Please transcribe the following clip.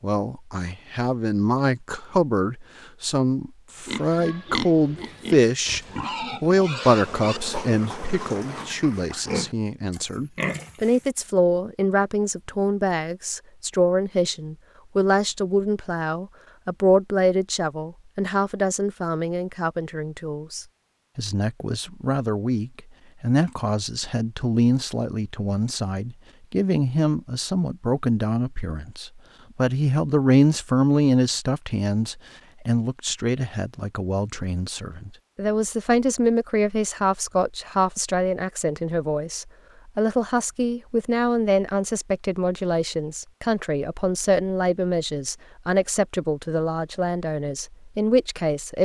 Well, I have in my cupboard some fried cold fish, boiled buttercups, and pickled shoelaces, he answered. Beneath its floor, in wrappings of torn bags, straw and hessian, were lashed a wooden plough, a broad-bladed shovel, and 6 farming and carpentering tools. His neck was rather weak, and that caused his head to lean slightly to one side, giving him a somewhat broken-down appearance. But he held the reins firmly in his stuffed hands and looked straight ahead like a well-trained servant. There was the faintest mimicry of his half-Scotch, half-Australian accent in her voice, a little husky, with now and then unsuspected modulations, country upon certain labour measures, unacceptable to the large landowners, in which case